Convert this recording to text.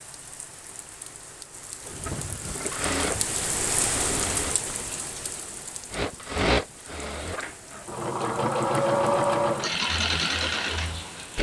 (no speech)